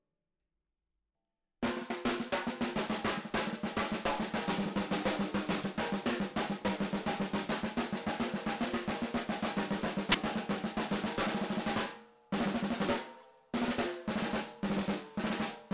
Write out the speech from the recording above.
(no speech)